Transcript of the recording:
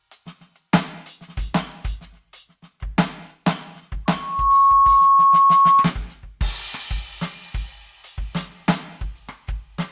(no speech)